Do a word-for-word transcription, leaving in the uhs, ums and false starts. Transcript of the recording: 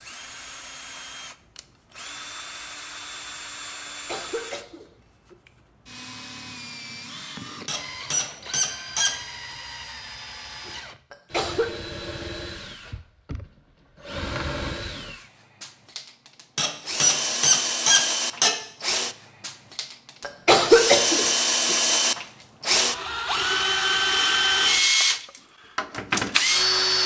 (no speech)